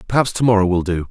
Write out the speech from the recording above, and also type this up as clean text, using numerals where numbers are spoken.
Perhaps tomorrow will do.